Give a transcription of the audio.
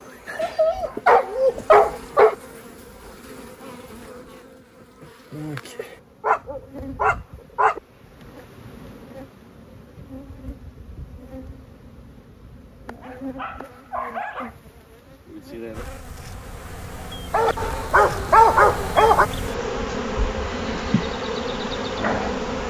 Okay. You can see that.